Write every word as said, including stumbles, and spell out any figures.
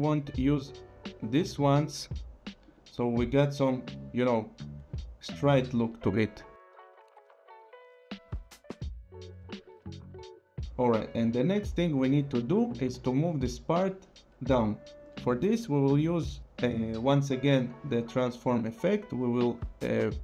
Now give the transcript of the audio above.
won't use these ones, so we got some, you know, straight look to it. Alright, and the next thing we need to do is to move this part down. For this we will use uh, once again the transform effect. We will uh,